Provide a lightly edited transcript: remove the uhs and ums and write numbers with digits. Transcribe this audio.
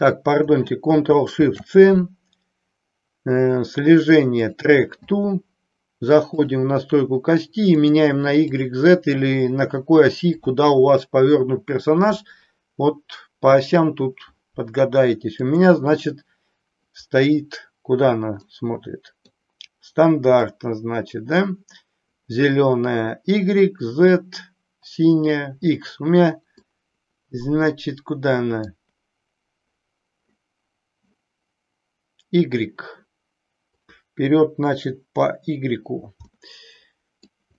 Так, пардоньте, Ctrl-Shift-C, слежение Track to, заходим в настройку кости и меняем на Y, Z или на какой оси, куда у вас повернут персонаж. Вот по осям тут подгадаетесь. У меня, значит, стоит, куда она смотрит? Стандартно, значит, да? Зеленая Y, Z, синяя X. У меня, значит, куда она? Y. Вперед, значит, по Y.